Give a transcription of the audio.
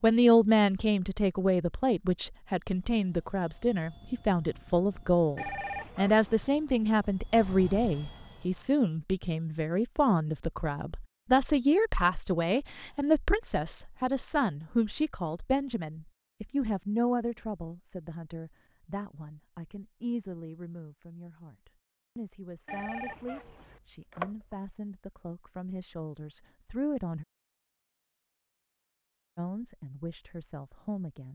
When the old man came to take away the plate which had contained the crab's dinner, he found it full of gold, and as the same thing happened every day, he soon became very fond of the crab. Thus a year passed away, and the Princess had a son whom she called Benjamin. "If you have no other trouble," said the hunter, "that one I can easily remove from your heart." As he was sound asleep, she unfastened the cloak from his shoulders, threw it on her stones, and wished herself home again.